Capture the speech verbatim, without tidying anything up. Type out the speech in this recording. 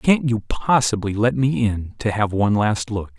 Can't you possibly let me in to have one last look?